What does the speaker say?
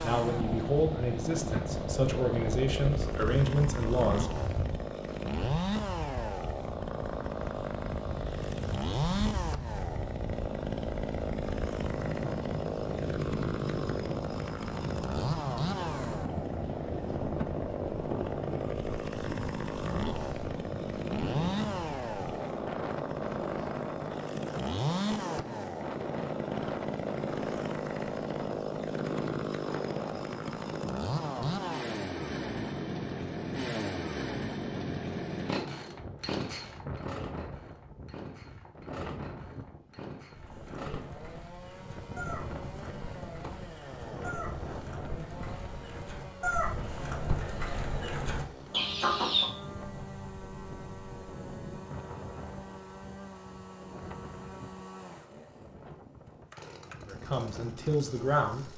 Now when you behold in existence such organizations, arrangements, and laws, comes and tills the ground,